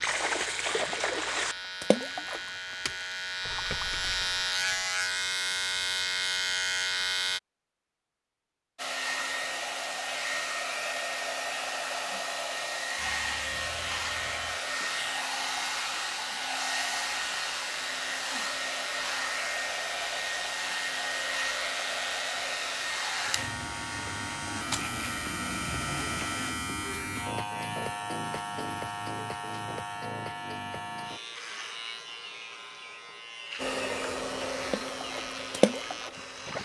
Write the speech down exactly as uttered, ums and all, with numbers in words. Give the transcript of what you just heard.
(no speech)